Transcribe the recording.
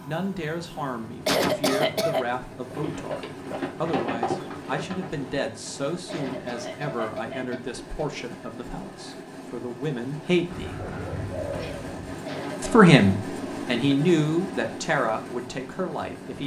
None dares harm me for fear of the wrath of Otar. Otherwise, I should have been dead so soon as ever I entered this portion of the palace. For the women hate thee. For him, and he knew that Terra would take her life if he